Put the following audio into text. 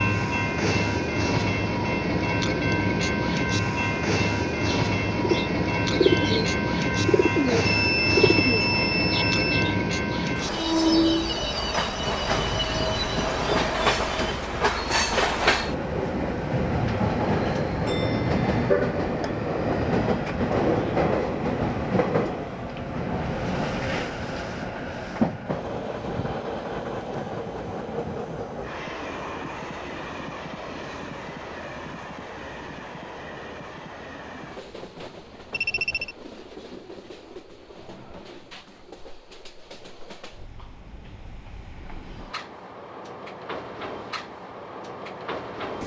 (no speech)